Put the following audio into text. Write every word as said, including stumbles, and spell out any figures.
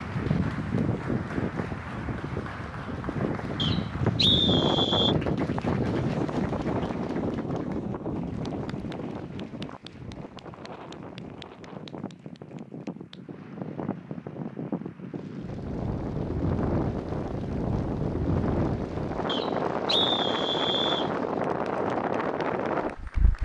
(no speech)